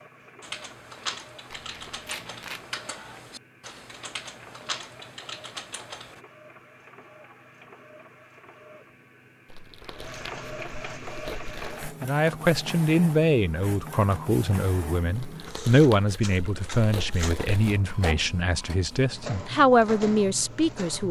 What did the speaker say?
And I have questioned in vain old chronicles and old women. No one has been able to furnish me with any information as to his destiny. However, the mere speakers who